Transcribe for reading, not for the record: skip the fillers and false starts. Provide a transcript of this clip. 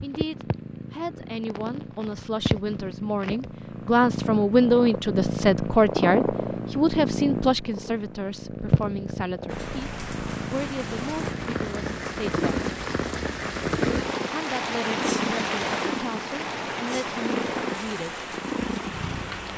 Indeed, had anyone, on a slushy winter's morning, glanced from a window into the said courtyard, he would have seen Plushkin's servitors performing salutary feats worthy of the most vigorous stage dancers. He handed that letter to the director of the castle and let him read it.